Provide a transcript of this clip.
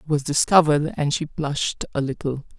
was discovered and she blushed a little.